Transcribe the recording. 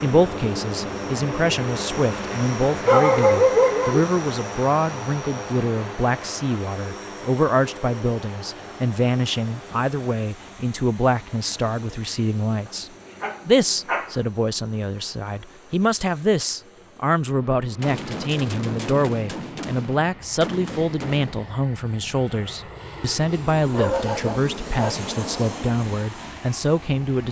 In both cases, his impression was swift and in both very vivid. The river was a broad, wrinkled glitter of black sea-water, overarched by buildings, and vanishing, either way, into a blackness starred with receding lights. "This!" said a voice on the other side. "He must have this!" Arms were about his neck, detaining him in the doorway, and a black, subtly folded mantle hung from his shoulders. Descended by a lift and traversed a passage that sloped downward, and so came to a